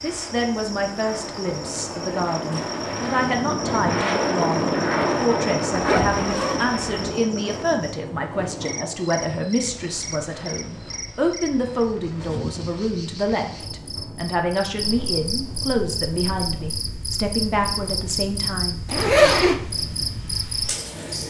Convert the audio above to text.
This then was my first glimpse of the garden, and I had not time to look long at the portress after having answered in the affirmative my question as to whether her mistress was at home, opened the folding doors of a room to the left, and having ushered me in, closed them behind me, stepping backward at the same time.